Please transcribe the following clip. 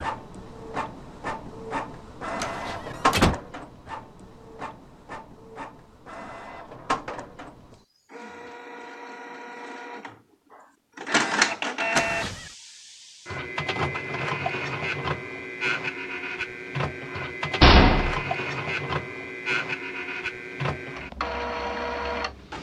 (no speech)